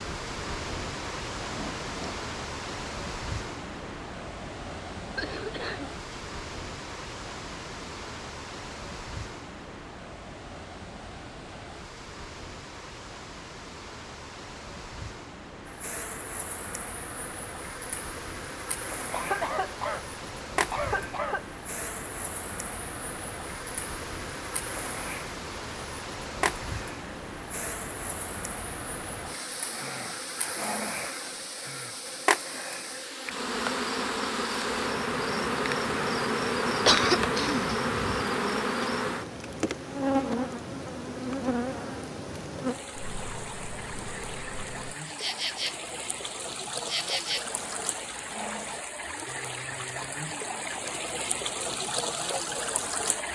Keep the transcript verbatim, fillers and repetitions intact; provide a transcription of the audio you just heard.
(no speech)